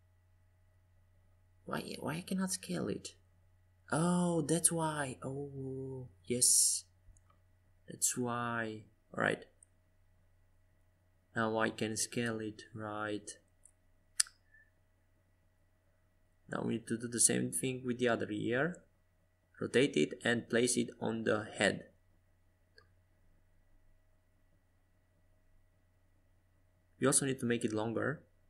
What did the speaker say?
Why I cannot scale it? Oh, that's why. Oh, yes. That's why. Alright. Now I can scale it, right? Now we need to do the same thing with the other ear. Rotate it and place it on the head. We also need to make it longer